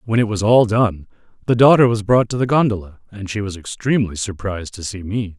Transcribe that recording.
When it was all done, the daughter was brought to the gondola, and she was extremely surprised to see me.